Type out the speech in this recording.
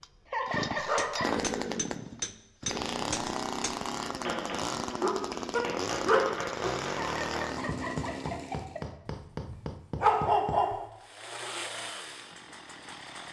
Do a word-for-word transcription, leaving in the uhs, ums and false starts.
(no speech)